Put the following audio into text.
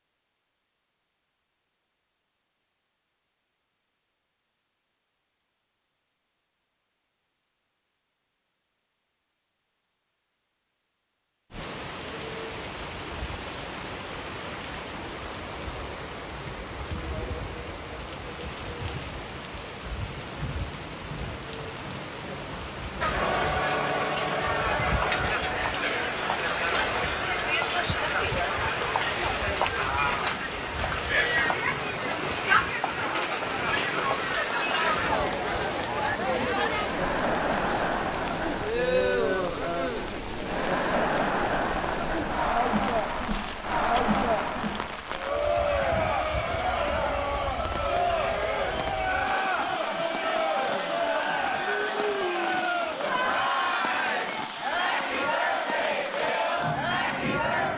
(no speech)